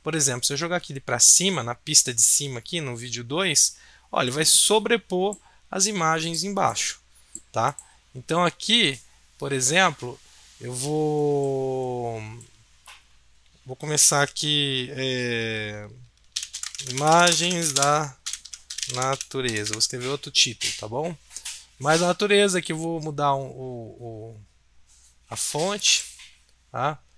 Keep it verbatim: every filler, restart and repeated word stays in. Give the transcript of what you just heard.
Por exemplo, se eu jogar aqui para cima, na pista de cima aqui, no vídeo dois, olha, ele vai sobrepor as imagens embaixo, tá? Então aqui, por exemplo, eu vou, vou começar aqui, é, imagens da natureza, vou escrever outro título, tá bom? Mas a natureza aqui eu vou mudar um, o, o, a fonte, tá?